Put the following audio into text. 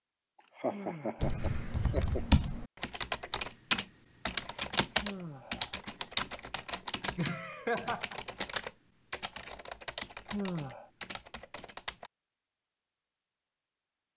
Hmm. Hmm. Hmm.